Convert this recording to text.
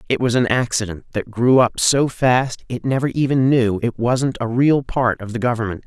It was an accident that grew up so fast it never even knew it wasn't a real part of the government.